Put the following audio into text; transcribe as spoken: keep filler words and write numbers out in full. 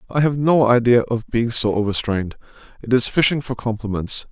I have no idea of being so overstrained. It is fishing for compliments.